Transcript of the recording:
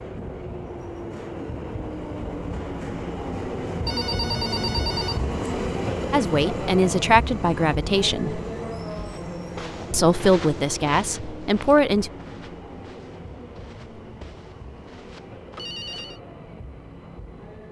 Has weight and is attracted by gravitation. So filled with this gas and pour it into